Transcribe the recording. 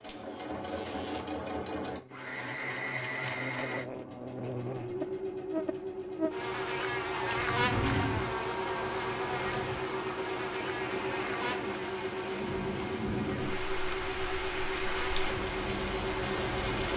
(no speech)